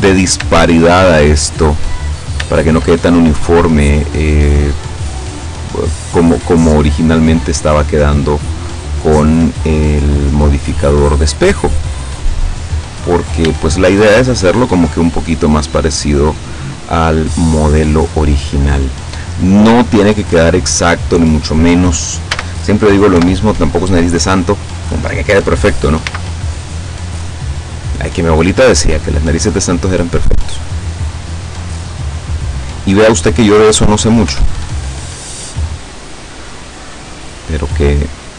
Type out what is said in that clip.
de disparidad a esto, para que no quede tan uniforme como originalmente estaba quedando con el modificador de espejo, porque pues la idea es hacerlo como que un poquito más parecido al modelo original. No tiene que quedar exacto, ni mucho menos. Siempre digo lo mismo, tampoco es nariz de santo, como para que quede perfecto, ¿no? Ay, que mi abuelita decía que las narices de santos eran perfectos. Y vea usted que yo de eso no sé mucho, pero que